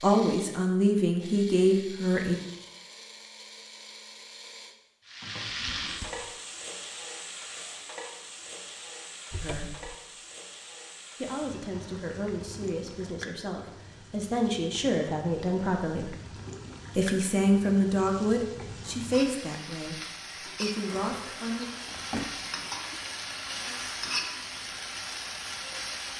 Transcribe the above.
Always on leaving, he gave her a He always attends to her own serious business herself, as then she is sure of having it done properly. If he sang from the dogwood, she faced that way. If he rocked on the